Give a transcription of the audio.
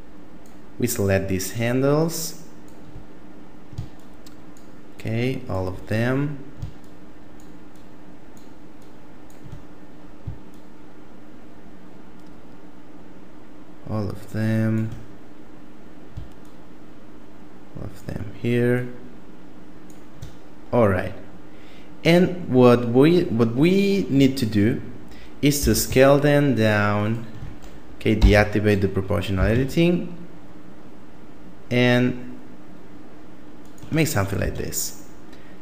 We select these handles. Okay, all of them. All of them here. All right, and what we need to do is to scale them down. Okay, deactivate the proportional editing and make something like this.